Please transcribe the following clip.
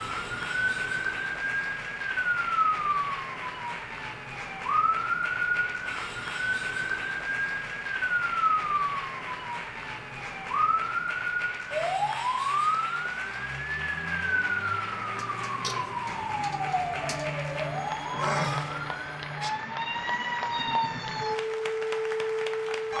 (no speech)